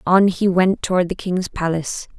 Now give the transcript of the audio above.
On he went toward the king's palace.